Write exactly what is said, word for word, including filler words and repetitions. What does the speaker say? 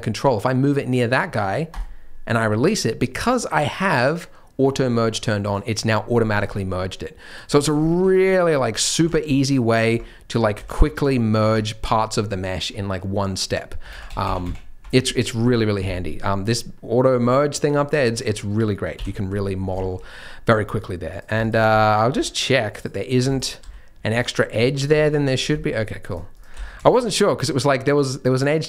control. If I move it near that guy and I release it, because I have auto merge turned on, it's now automatically merged it. So it's a really like super easy way to like quickly merge parts of the mesh in like one step. Um, it's it's really, really handy. Um, this auto merge thing up there, it's, it's really great. You can really model very quickly there. And uh, I'll just check that there isn't an extra edge there than there should be. Okay, cool. I wasn't sure because it was like there was there was an edge